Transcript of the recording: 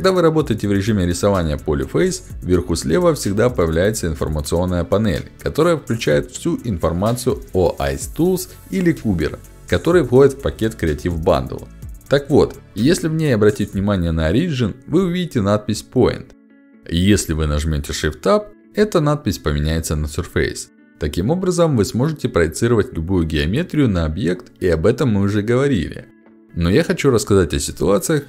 Когда вы работаете в режиме рисования Polyface, вверху слева всегда появляется информационная панель, которая включает всю информацию о Ice Tools или Kubera, которые входят в пакет Creative Bundle. Так вот, если в ней обратить внимание на Origin, вы увидите надпись Point. Если вы нажмете Shift-Tab, эта надпись поменяется на Surface. Таким образом, вы сможете проецировать любую геометрию на объект, и об этом мы уже говорили. Но я хочу рассказать о ситуациях,